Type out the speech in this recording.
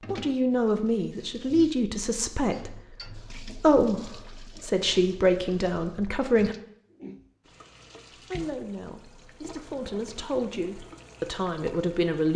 What do you know of me that should lead you to suspect—" "Oh," said she, breaking down and covering her. "I know now. Mr. Thornton has told you." At the time it would have been a relief